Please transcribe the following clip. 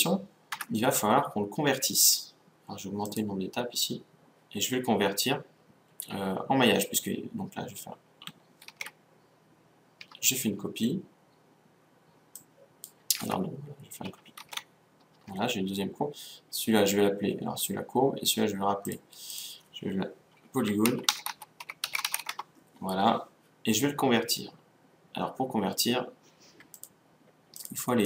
il va falloir qu'on le convertisse. Alors, je vais augmenter le nombre d'étapes ici, et je vais le convertir en maillage, puisque donc là, j'ai fait une copie. Alors, non, je vais faire une copie. Voilà, j'ai une deuxième courbe. Celui-là, je vais l'appeler, alors celui-là courbe, et celui-là, je vais le rappeler. Je vais le polygone. Voilà, et je vais le convertir. Alors, pour convertir, il faut aller